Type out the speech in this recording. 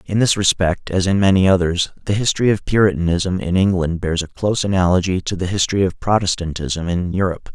In this respect, as in many others, the history of Puritanism in England bears a close analogy to the history of Protestantism in Europe.